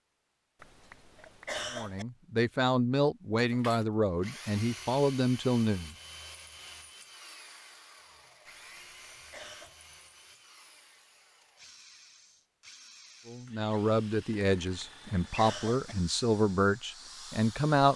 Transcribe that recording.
That morning, they found Milt waiting by the road, and he followed them till noon. Now rubbed at the edges, and poplar and silver birch, and come out